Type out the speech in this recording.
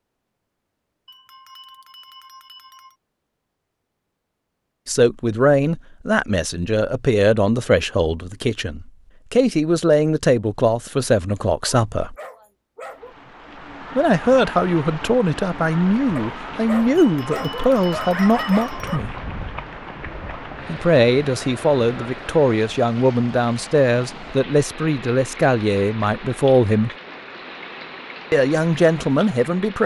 Soaked with rain, that messenger appeared on the threshold of the kitchen. Katie was laying the tablecloth for 7 o'clock supper. When I heard how you had torn it up, I knew that the pearls had not mocked me. He prayed as he followed the victorious young woman downstairs that l'esprit de l'escalier might befall him. "Dear young gentleman, heaven be praised.